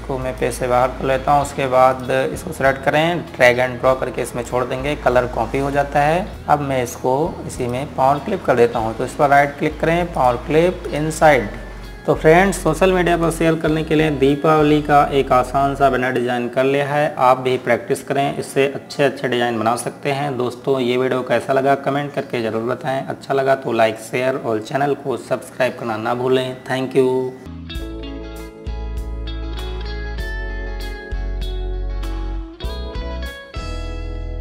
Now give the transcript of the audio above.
को मैं पैसे बाहर कर लेता हूँ। उसके बाद इसको सेलेक्ट करें, ड्रैग एंड ड्रॉप करके इसमें छोड़ देंगे, कलर कॉपी हो जाता है। अब मैं इसको इसी में पावर क्लिप कर देता हूँ। तो इस पर राइट क्लिक करें, पावर क्लिप इनसाइड। तो फ्रेंड्स, सोशल मीडिया पर शेयर करने के लिए दीपावली का एक आसान सा बैनर डिज़ाइन कर लिया है। आप भी प्रैक्टिस करें, इससे अच्छे डिज़ाइन बना सकते हैं। दोस्तों, ये वीडियो कैसा लगा कमेंट करके ज़रूर बताएं। अच्छा लगा तो लाइक, शेयर और चैनल को सब्सक्राइब करना ना भूलें। Thank you.